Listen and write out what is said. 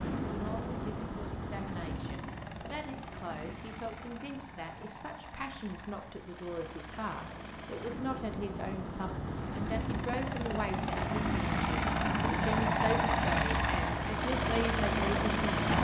It was a long, difficult examination, but at its close he felt convinced that, if such passions knocked at the door of his heart, it was not at his own summons, and that he drove them away without listening to, in a gentle sober strain, and "as Miss Lees has reason to think."